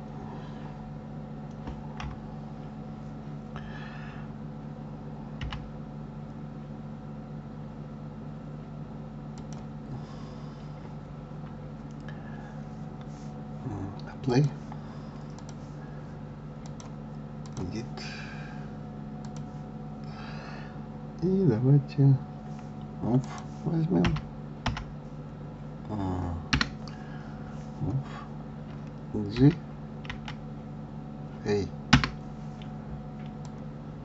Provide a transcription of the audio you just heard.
Apply, Git, и давайте возьмем G, A.